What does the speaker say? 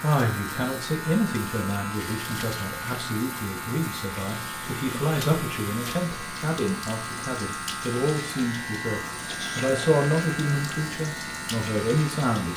You cannot say anything to a man with which he does not absolutely agree, said I. If he flies up at you in a cabin after cabin, it all seems to be built. And I saw not a human creature, nor heard any sound